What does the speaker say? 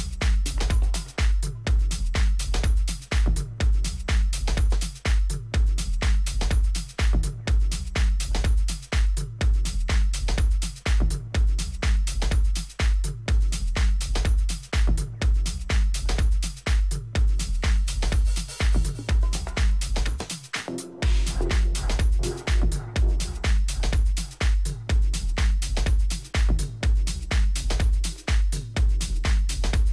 (no speech)